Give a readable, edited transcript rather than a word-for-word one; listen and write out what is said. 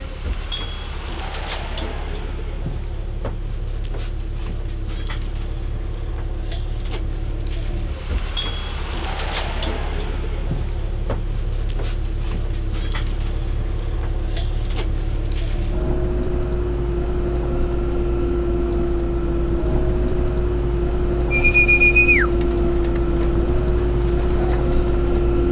(no speech)